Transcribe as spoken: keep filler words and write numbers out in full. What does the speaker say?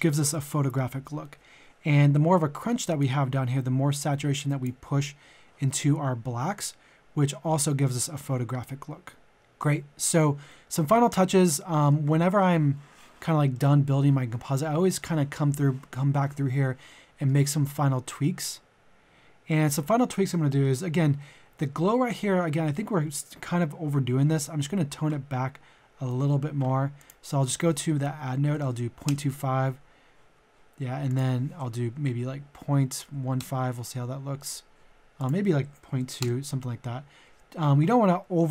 gives us a photographic look. And the more of a crunch that we have down here, the more saturation that we push into our blacks, which also gives us a photographic look. Great. So some final touches. Um, whenever I'm kind of like done building my composite, I always kind of come through, come back through here and make some final tweaks. And some final tweaks I'm going to do is, again, the glow right here, again, I think we're kind of overdoing this. I'm just going to tone it back a little bit more. So I'll just go to the add node. I'll do zero point two five. Yeah, and then I'll do maybe like zero point one five. We'll see how that looks. Uh, maybe like zero point two, something like that. Um, we don't want to over